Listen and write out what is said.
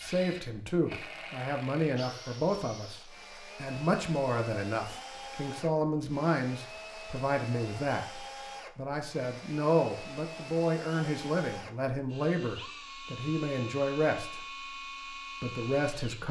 Saved him too. I have money enough for both of us, and much more than enough. King Solomon's mines provided me with that. But I said, no, let the boy earn his living. Let him labor, that he may enjoy rest. But the rest has come.